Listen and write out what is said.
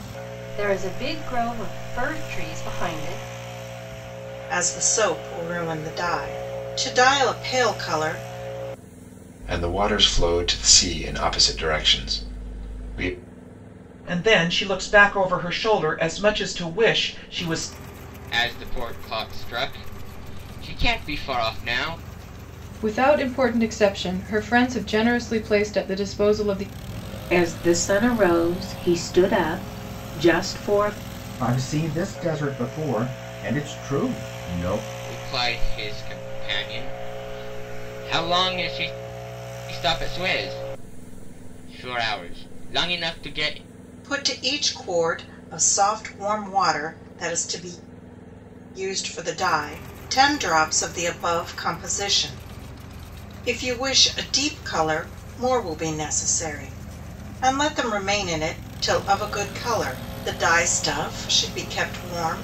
There is a big grove of fir trees behind it, as the soap will ruin the dye. To dye a pale color, and the waters flowed to the sea in opposite directions. And then she looks back over her shoulder as much as to wish she was... As the port clock struck, she can't be far off now. Without important exception, her friends have generously placed at the disposal of the... As the sun arose, he stood up, just for... I've seen this desert before, and it's true. Nope, replied his companion. How long is she stop at Suez? 4 hours. Long enough to get... Put to each quart of soft warm water that is to be used for the dye 10 drops of the above composition. If you wish a deep color, more will be necessary, and let them remain in it till of a good color. The dye stuff should be kept warm